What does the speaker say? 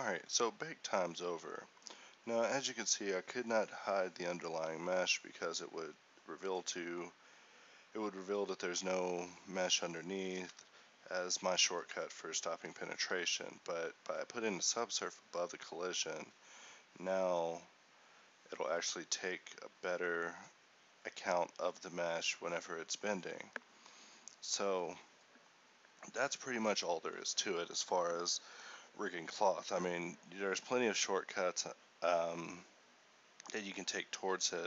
Alright, so bake time's over. Now as you can see, I could not hide the underlying mesh because it would reveal that there's no mesh underneath as my shortcut for stopping penetration, but by putting the subsurf above the collision, now it'll actually take a better account of the mesh whenever it's bending. So that's pretty much all there is to it as far as rigging cloth. I mean, there's plenty of shortcuts that you can take towards it.